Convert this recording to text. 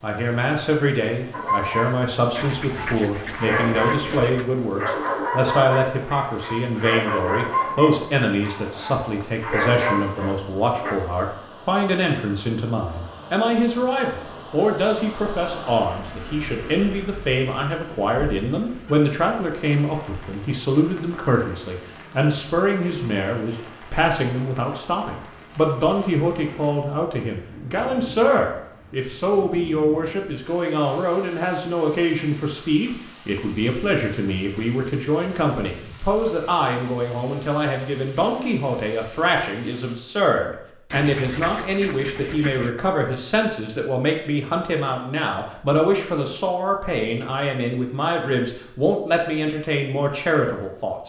I hear Mass every day, I share my substance with poor, making no display of good works, lest I let hypocrisy and vainglory, those enemies that subtly take possession of the most watchful heart, find an entrance into mine. Am I his rival? Or does he profess arms that he should envy the fame I have acquired in them? When the traveller came up with them, he saluted them courteously, and spurring his mare was passing them without stopping. But Don Quixote called out to him, "Gallant sir, if so be your worship is going all road and has no occasion for speed, it would be a pleasure to me if we were to join company. Suppose that I am going home until I have given Don Quixote a thrashing is absurd, and it is not any wish that he may recover his senses that will make me hunt him out now, but a wish for the sore pain I am in with my ribs won't let me entertain more charitable thoughts.